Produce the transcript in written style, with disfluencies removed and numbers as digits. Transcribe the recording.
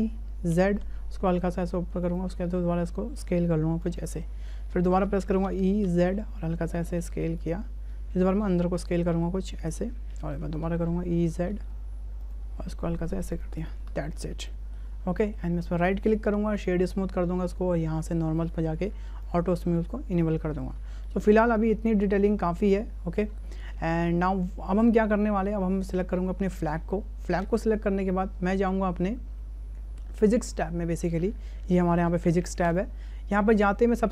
Z, उसको हल्का सा ऐसे ऊपर करूँगा, उसके बाद दोबारा इसको स्केल कर लूँगा कुछ ऐसे, फिर दोबारा प्रेस करूँगा E Z और हल्का सा ऐसे स्केल किया, इस बार मैं अंदर को स्केल करूँगा कुछ ऐसे, और मैं दोबारा करूँगा E Z और इसको हल्का सा ऐसे कर दिया, दैट्स इट। ओके, एंड मैं इस पर राइट क्लिक करूँगा, शेड स्मूथ कर दूँगा इसको, और यहाँ से नॉर्मल पर जाके ऑटो स्मूथ को इनेबल कर दूँगा। तो फिलहाल अभी इतनी डिटेलिंग काफ़ी है। ओके, एंड नाउ अब हम क्या करने वाले हैं, अब हम सिलेक्ट करूँगा अपने फ्लैग को सिलेक्ट करने के बाद मैं जाऊँगा अपने फिजिक्स टैब में। बेसिकली ये हमारे यहाँ पे फिजिक्स टैब है, यहाँ पर जाते मैं